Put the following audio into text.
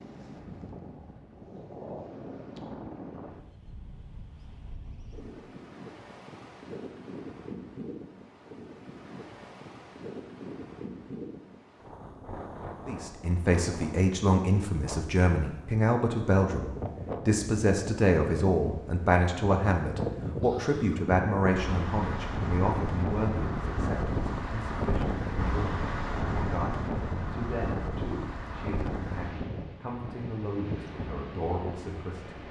In face of the age-long infamous of Germany, King Albert of Belgium, dispossessed today of his all and banished to a hamlet, what tribute of admiration and homage can we offer him worthy of his acceptance, insufficient and enduring, and guiding to them, too, she is a companion, comforting the lowliest with her adorable simplicity.